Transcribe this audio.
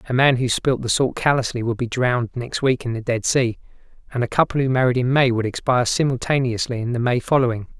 A man who spilt the salt callously would be drowned next week in the Dead Sea, and a couple who married in May would expire simultaneously in the May following.